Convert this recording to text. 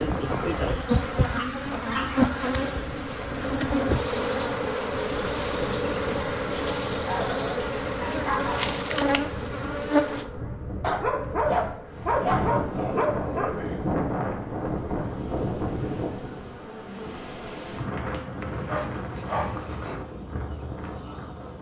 (no speech)